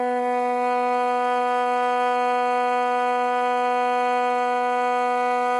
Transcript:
(no speech)